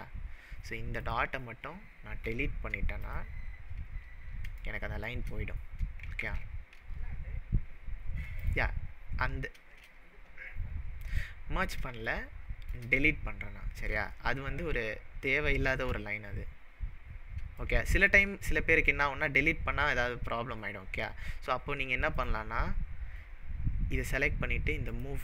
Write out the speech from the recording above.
So இந்த டாட்டை மட்டும் நான் டெலீட் பண்ணிட்டேன்னா எனக்கு அந்த லைன் போயிடும். ஓகே, அந்த மர்ஜ் பண்ணல, டெலீட் பண்ணுறேன்னா சரியா. அது வந்து ஒரு தேவையில்லாத ஒரு லைன் அது. ஓகே, சில டைம் சில பேருக்கு என்ன ஆகும்னா டெலீட் பண்ணால் ஏதாவது ப்ராப்ளம் ஆகிடும். ஓகே, ஸோ அப்போ நீங்கள் என்ன பண்ணலான்னா இதை செலக்ட் பண்ணிவிட்டு இந்த மூவ்